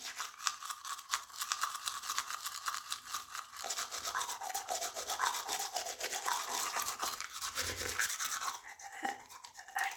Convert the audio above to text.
(no speech)